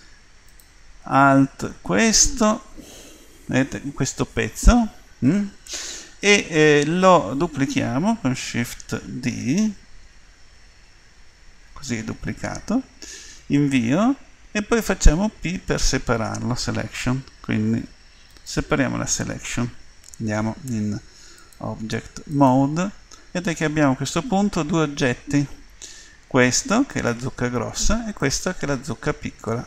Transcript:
Alt questo, vedete, questo pezzo, e lo duplichiamo con Shift D, così è duplicato, invio, e poi facciamo P per separarlo, selection, quindi separiamo la selection, andiamo in Object Mode, vedete che abbiamo a questo punto due oggetti, questo che è la zucca grossa e questo che è la zucca piccola.